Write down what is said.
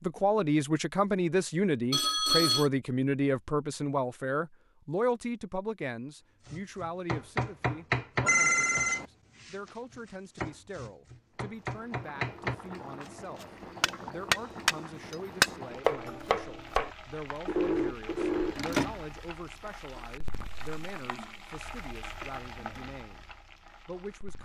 The qualities which accompany this unity, praiseworthy community of purpose and welfare, loyalty to public ends, mutuality of sympathy, their culture tends to be sterile, to be turned back to feed on itself. Their art becomes a showy display and artificial, their wealth luxurious, their knowledge over-specialized, their manners fastidious rather than humane. But which was